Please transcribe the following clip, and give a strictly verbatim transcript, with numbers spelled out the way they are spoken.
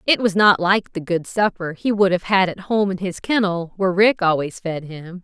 It was not like the good supper he would have had at home in his kennel, where Rick always fed him.